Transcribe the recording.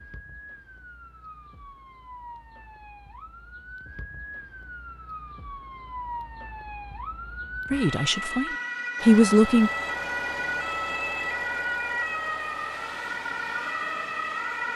Afraid I should find. He was looking.